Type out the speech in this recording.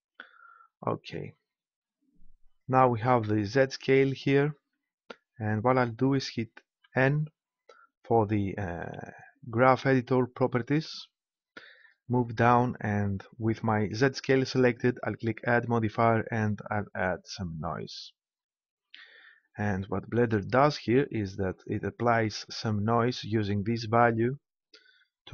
Okay, now we have the Z scale here, and what I'll do is hit N for the graph editor properties, move down, and with my Z scale selected, I'll click add modifier and I'll add some noise. And what Blender does here is that it applies some noise using this value